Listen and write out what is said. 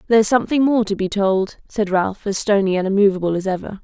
"There's something more to be told," said Ralph, as stony and immovable as ever.